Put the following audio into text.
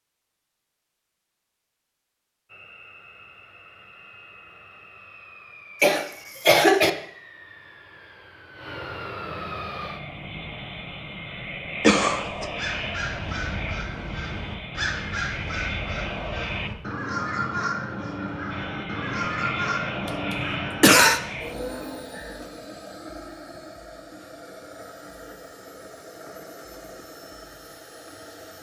(no speech)